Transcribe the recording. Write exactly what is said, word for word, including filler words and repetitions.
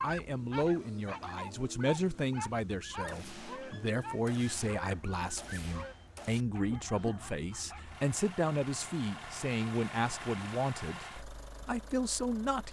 I am low in your eyes, which measure things by their show. Therefore you say I blaspheme. Angry, troubled face, and sit down at his feet, saying when asked what he wanted, I feel so naughty